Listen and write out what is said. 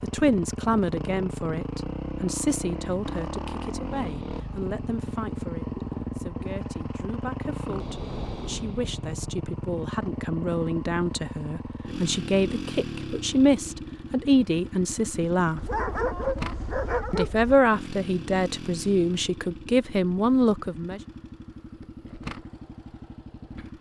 The twins clamoured again for it, and Sissy told her to kick it away and let them fight for it. So Gertie drew back her foot. She wished their stupid ball hadn't come rolling down to her, and she gave a kick, but she missed, and Edie and Sissy laughed. And if ever after he dared to presume she could give him one look of